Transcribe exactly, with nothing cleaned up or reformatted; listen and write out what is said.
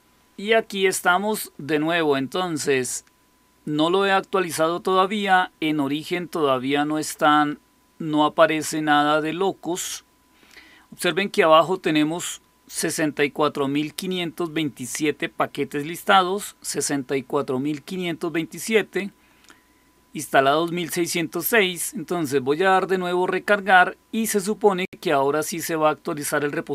Y aquí estamos de nuevo, entonces no lo he actualizado todavía, en origen todavía no están, no aparece nada de locos. Observen que abajo tenemos sesenta y cuatro mil quinientos veintisiete paquetes listados, sesenta y cuatro mil quinientos veintisiete, instalados mil seiscientos seis, entonces voy a dar de nuevo recargar y se supone que ahora sí se va a actualizar el repositorio.